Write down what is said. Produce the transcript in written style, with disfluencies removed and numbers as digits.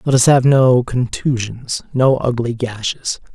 Let us have no contusions, no ugly gashes,